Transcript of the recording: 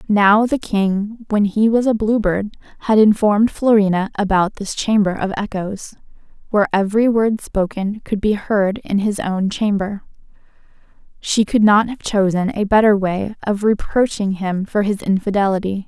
Now the king, when he was a bluebird, had informed Florina about this chamber of echoes, where every word spoken could be heard in his own chamber. She could not have chosen a better way of reproaching him for his infidelity.